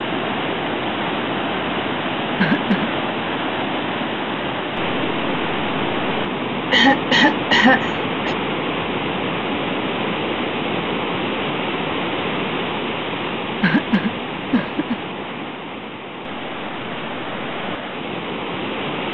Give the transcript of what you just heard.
(no speech)